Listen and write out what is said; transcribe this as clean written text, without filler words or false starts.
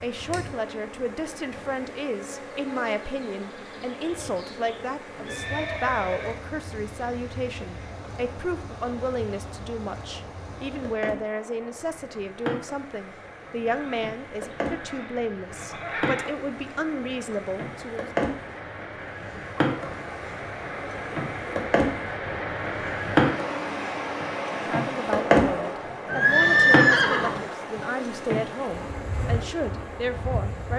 A short letter to a distant friend is, in my opinion, an insult like that of a slight bow or cursory salutation, a proof of unwillingness to do much, even where there is a necessity of doing something. The young man is hitherto blameless, but it would be unreasonable to... Stay at home, and should, therefore,